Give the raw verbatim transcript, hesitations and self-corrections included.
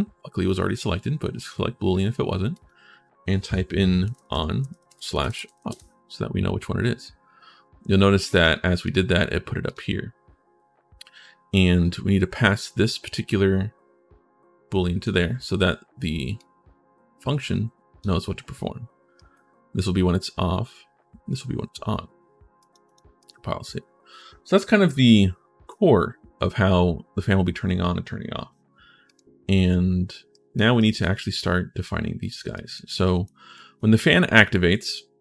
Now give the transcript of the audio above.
Luckily it was already selected, but it's select Boolean if it wasn't, and type in on slash up so that we know which one it is. You'll notice that as we did that, it put it up here. And we need to pass this particular Boolean to there so that the function knows what to perform. This will be when it's off. This will be when it's on. Policy. So that's kind of the core of how the fan will be turning on and turning off. And now we need to actually start defining these guys. So when the fan activates,